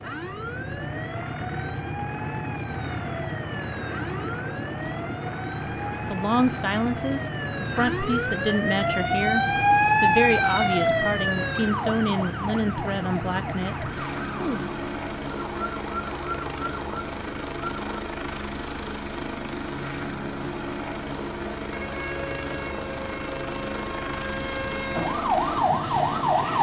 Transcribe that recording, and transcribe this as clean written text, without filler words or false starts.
The long silences, the front piece that didn't match her hair, the very obvious parting that seemed sewn in with linen thread on black net.